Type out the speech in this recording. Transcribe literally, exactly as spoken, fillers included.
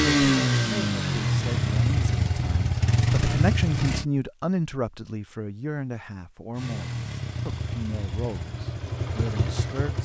may have proved slightly uneasy at times, but the connection continued uninterruptedly for a year and a half or more. Cook female robes, wielding skirts